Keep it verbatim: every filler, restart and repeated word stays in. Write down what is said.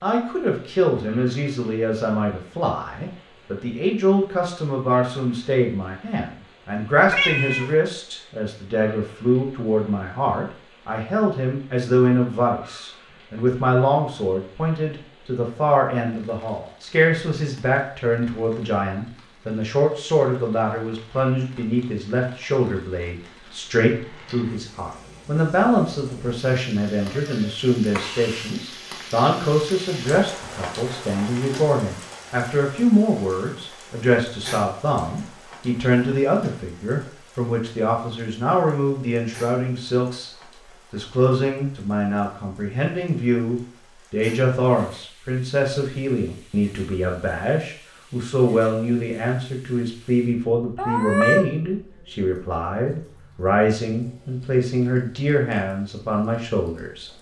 I could have killed him as easily as I might a fly, but the age-old custom of Barsoom stayed my hand, and grasping his wrist as the dagger flew toward my heart, I held him as though in a vice, and with my longsword pointed to the far end of the hall. Scarce was his back turned toward the giant, than the short sword of the latter was plunged beneath his left shoulder blade, straight through his heart. When the balance of the procession had entered and assumed their stations, Don Cosus addressed the couple standing before him. After a few more words, addressed to Sao Thang, he turned to the other figure, from which the officers now removed the enshrouding silks, disclosing to my now comprehending view Dejah Thoris, Princess of Helium. Need to be abashed, who so well knew the answer to his plea before the plea were made, she replied, rising and placing her dear hands upon my shoulders.